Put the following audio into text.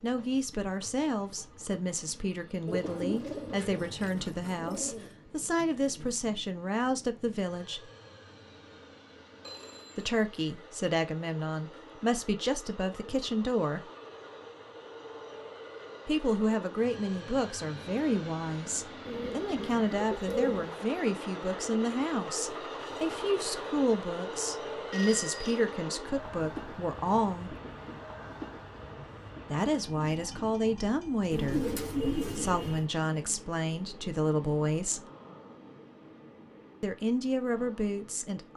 "No geese but ourselves," said Mrs. Peterkin wittily, as they returned to the house. The sight of this procession roused up the village. "The turkey," said Agamemnon, "must be just above the kitchen door." People who have a great many books are very wise. Then they counted up that there were very few books in the house. A few school books and Mrs. Peterkin's cookbook were all. "That is why it is called a dumb waiter," Solomon John explained to the little boys. Their India rubber boots and